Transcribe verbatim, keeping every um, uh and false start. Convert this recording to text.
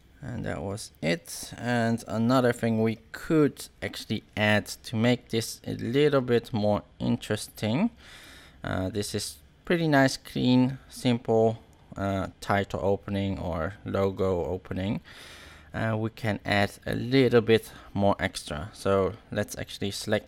And that was it. And another thing we could actually add to make this a little bit more interesting. Uh, this is pretty nice, clean, simple uh, title opening or logo opening. Uh, we can add a little bit more extra. So let's actually select